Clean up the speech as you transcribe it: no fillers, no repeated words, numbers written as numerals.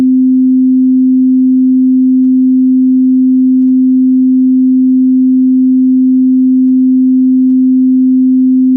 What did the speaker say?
(no speech)